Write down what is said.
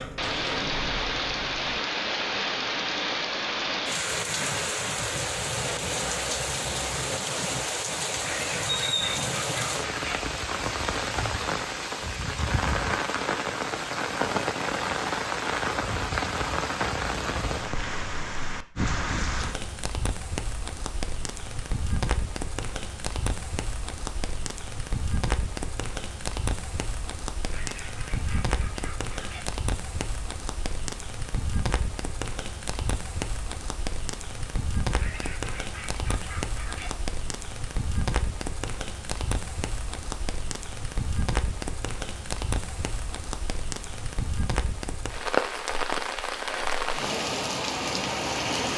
(no speech)